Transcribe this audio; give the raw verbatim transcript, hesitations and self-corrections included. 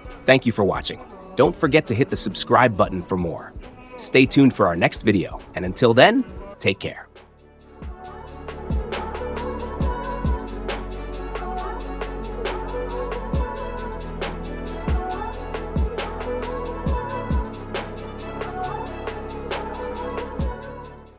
Thank you for watching. Don't forget to hit the subscribe button for more. Stay tuned for our next video, and until then, take care.